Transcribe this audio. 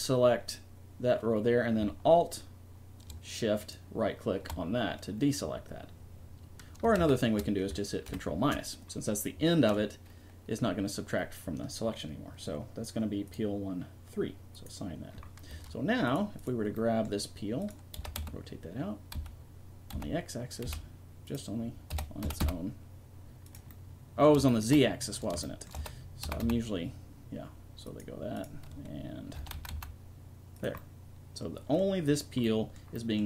select that row there, and then Alt-Shift right-click on that to deselect that. Or another thing we can do is just hit Control-, since that's the end of it. It's not going to subtract from the selection anymore. So that's going to be peel 1, 3. So assign that. So now, if we were to grab this peel, rotate that out on the X-axis, just only on its own. Oh, it was on the Z-axis, wasn't it? So I'm usually, yeah, so they go that, and there. So only this peel is being